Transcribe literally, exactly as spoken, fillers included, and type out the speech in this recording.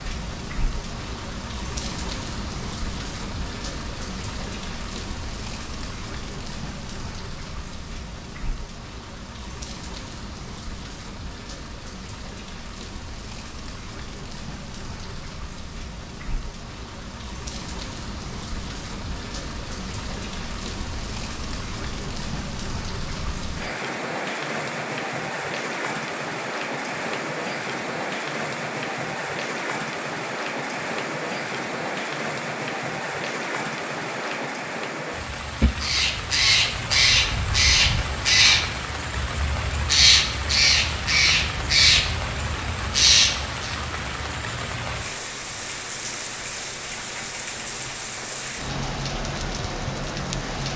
(no speech)